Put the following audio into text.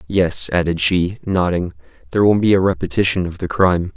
"Yes," added she, nodding. "There won't be a repetition of the crime."